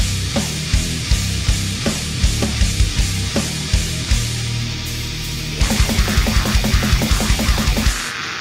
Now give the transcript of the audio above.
(no speech)